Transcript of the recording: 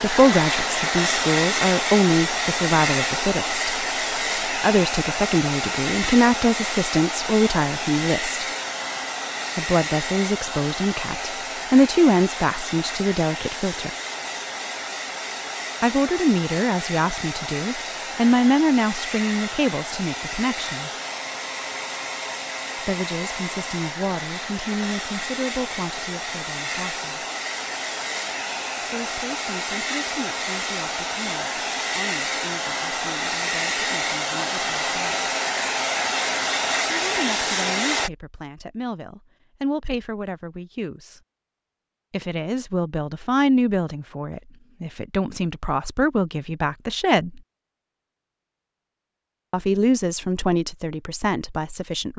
The full graduates of these schools are only the survival of the fittest. Others take a secondary degree and can act as assistants or retire from the list. A blood vessel is exposed and capped, and the two ends fastened to the delicate filter. I've ordered a meter, as you asked me to do, and my men are now stringing the cables to make the connection. Beverages consisting of water containing a considerable quantity of carbonic acid. It is placed in sensitive connection with the optic nerve, on which images are seen by a delicate mechanism of the tub's body. We want enough to run a newspaper plant at Millville, and we'll pay for whatever we use. If it is, we'll build a fine new building for it. If it don't seem to prosper, we'll give you back the shed. Coffee loses from 20 to 30% by sufficient